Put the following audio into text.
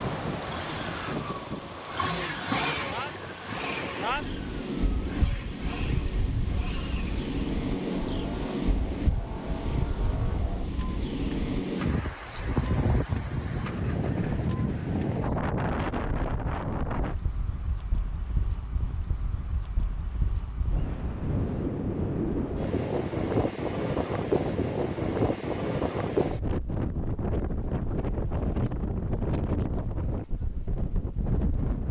(no speech)